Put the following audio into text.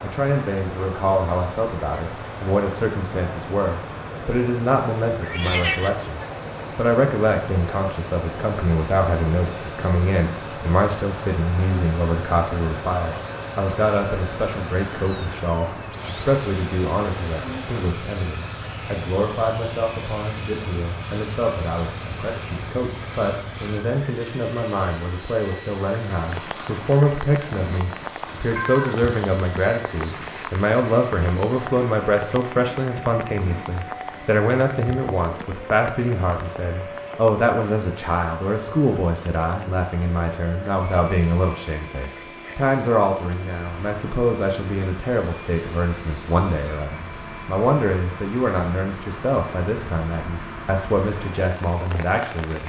I tried in vain to recall how I felt about it, and what its circumstances were, but it is not momentous in my recollection. But I recollect being conscious of his company without having noticed his coming in, and mine still sitting musing over the coffee room fire. I was got up in a special greatcoat and shawl, expressly to do honor to that distinguished eminence. I glorified myself upon a good deal, and it felt that I was a quite cheap coat. But, in the then condition of my mind, where the play was still running high, his former protection of me appeared so deserving of my gratitude, and my old love for him overflowed my breast so freshly and spontaneously, that I went up to him at once, with a fast-beating heart, and said, "Oh, that was as a child, or a schoolboy," said I, laughing in my turn, not without being a little shamefaced. Times are altering now, and I suppose I shall be in a terrible state of earnestness one day or other. My wonder is that you are not in earnest yourself by this time, Agnes. Asked what Mr. Jack Maldon had actually written.